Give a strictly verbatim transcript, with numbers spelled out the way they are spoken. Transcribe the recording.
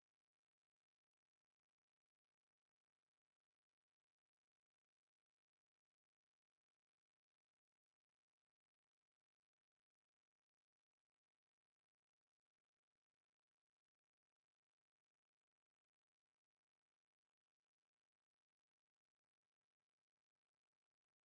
(no speech)